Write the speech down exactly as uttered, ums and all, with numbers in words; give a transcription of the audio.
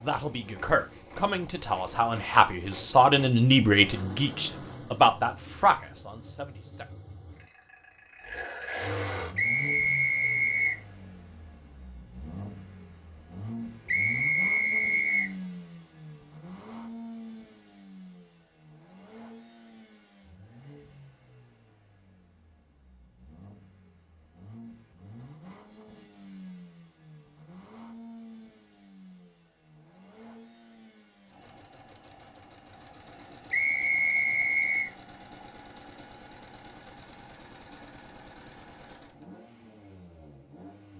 That'll be Kirk, coming to tell us how unhappy his sodden and inebriated geek ship is about that fracas on seventy-second.